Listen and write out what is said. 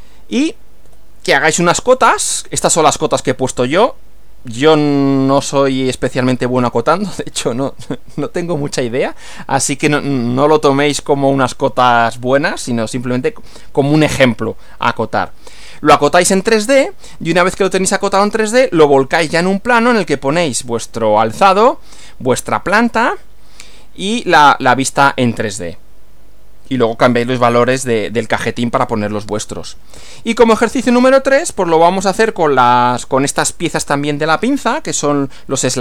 y que hagáis unas cotas. Estas son las cotas que he puesto yo. Yo no soy especialmente bueno acotando, de hecho no tengo mucha idea, así que no lo toméis como unas cotas buenas, sino simplemente como un ejemplo a acotar. Lo acotáis en 3D y una vez que lo tenéis acotado en 3D, lo volcáis ya en un plano en el que ponéis vuestro alzado, vuestra planta y la vista en 3D. Y luego cambiáis los valores del cajetín para poner los vuestros. Y como ejercicio número 3, pues lo vamos a hacer con estas piezas también de la pinza, que son los